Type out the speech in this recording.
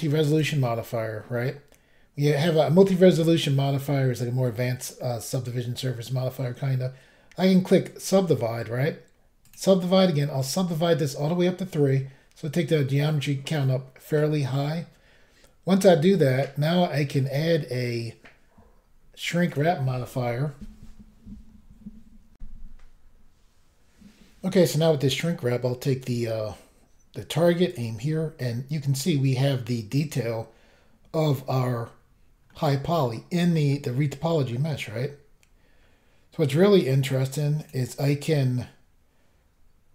multi-resolution modifier, right? We have a multi-resolution modifier is like a more advanced subdivision surface modifier, kind of. I can click subdivide, right? Subdivide again. I'll subdivide this all the way up to 3. So take the geometry count up fairly high. Once I do that, now I can add a shrink wrap modifier. Okay, so now with this shrink wrap, I'll take the target, aim here, and you can see we have the detail of our high poly in the retopology mesh, right? So what's really interesting is I can